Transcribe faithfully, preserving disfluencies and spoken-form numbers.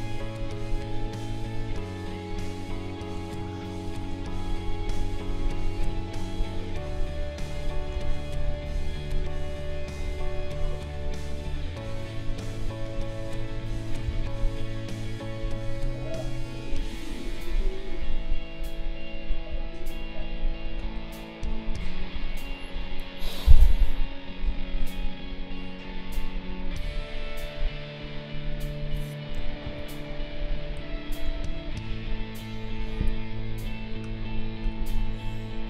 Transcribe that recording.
(no speech)